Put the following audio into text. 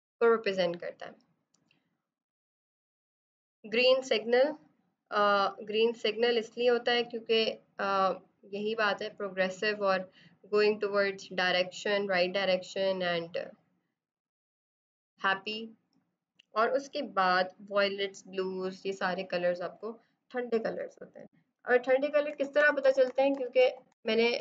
को रिप्रेजेंट करता है। ग्रीन सिग्नल इसलिए होता है क्योंकि यही बात है, प्रोग्रेसिव और going towards direction, right direction and happy. और उसके बाद वॉयलेट्स, ब्लूज, ये सारे कलर्स आपको ठंडे कलर्स होते हैं। और ठंडे कलर किस तरह पता चलते हैं, क्योंकि मैंने